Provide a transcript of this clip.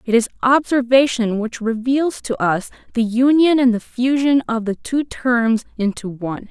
It is observation which reveals to us the union and the fusion of the two terms into one.